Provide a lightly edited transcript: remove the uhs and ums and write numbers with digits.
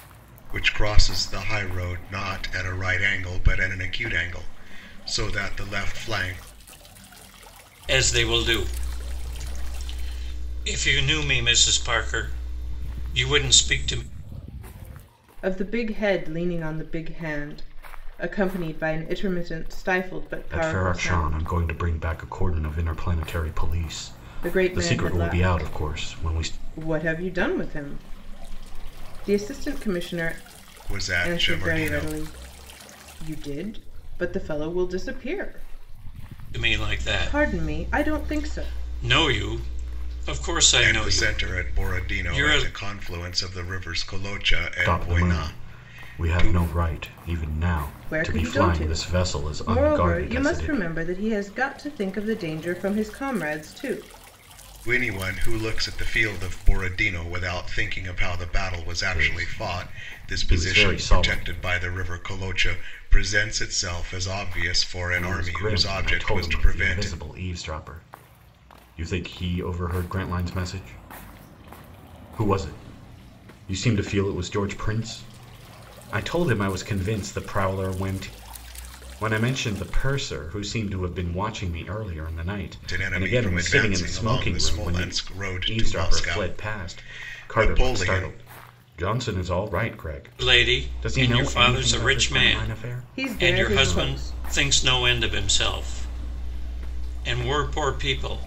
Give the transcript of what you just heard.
which crosses the high road not at a right angle but at an acute angle, so that the left flank, as they will do. If you knew me, Mrs. Parker, you wouldn't speak to me. Of the big head leaning on the big hand, accompanied by an intermittent, stifled but powerful sound. At Farah-Shan, I'm going to bring back a cordon of interplanetary police. The secret will be out, of course, when we... What have you done with him? The assistant commissioner answered very readily. You did, but the fellow will disappear. You mean like that? Pardon me, I don't think so. Know you? Of course I know you. The center at Borodino at the confluence of the rivers Kolocha and Voina. We have no right, even now, to be flying this vessel as unguarded. Moreover, you must remember that he has got to think of the danger from his comrades, too. Anyone who looks at the field of Borodino without thinking of how the battle was actually fought, this position protected by the river Kolocha presents itself as obvious for an army whose object was to prevent... invisible eavesdropper. You think he overheard Grantline's message? Who was it? You seem to feel it was George Prince? I told him I was convinced the Prowler went... When I mentioned the purser, who seemed to have been watching me earlier in the night, and again was sitting in the smoking room when the eavesdropper fled past, Carter looked startled. Johnson is all right, Greg. Lady, does he know your father's a rich man, and your husband thinks no end of himself. And we're poor people.